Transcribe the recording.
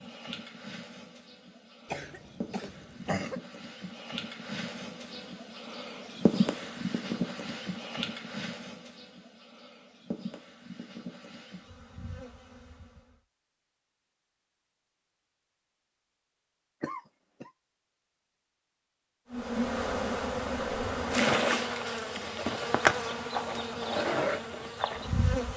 (no speech)